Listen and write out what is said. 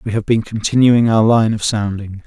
We have been continuing our line of sounding.